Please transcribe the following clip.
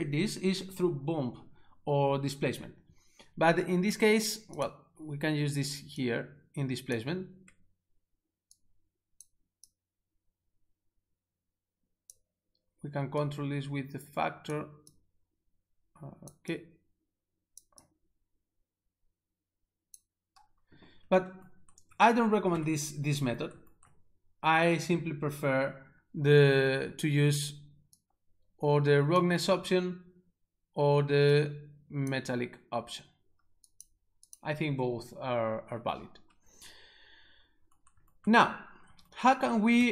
this is through bump or displacement. But in this case, well, we can use this here in displacement. We can control this with the factor. Okay. But I don't recommend this method. I simply prefer to use or the roughness option or the metallic option. I think both are valid. Now, how can we